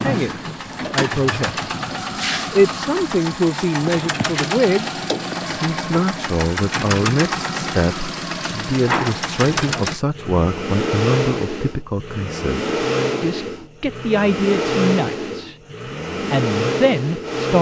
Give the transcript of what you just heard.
Hang it, I protest. It's something to have been measured for the grid. Seems natural that our next step should be an illustrating of such work by a number of typical cases. Just get the idea tonight, and then start